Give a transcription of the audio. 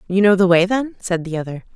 "You know the way, then?" said the other.